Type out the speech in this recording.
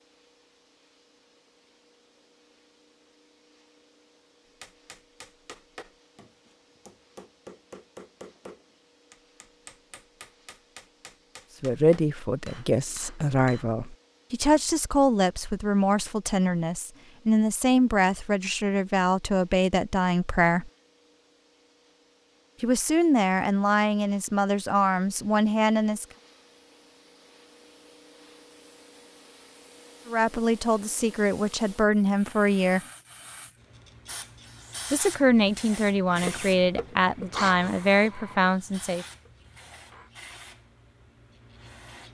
We're ready for the guest's arrival. He touched his cold lips with remorseful tenderness, and in the same breath registered a vow to obey that dying prayer. He was soon there and lying in his mother's arms, one hand in his... rapidly told the secret which had burdened him for a year. This occurred in 1831 and created, at the time, a very profound sensation.